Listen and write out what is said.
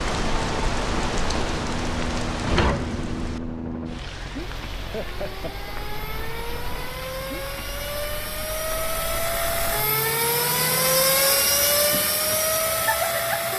(no speech)